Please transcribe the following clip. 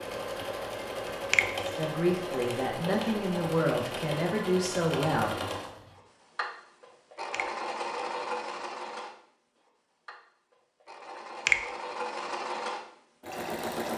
Said briefly that nothing in the world can ever do so well.